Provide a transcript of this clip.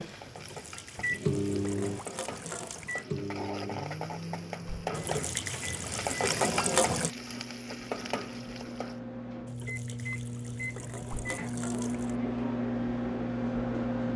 (no speech)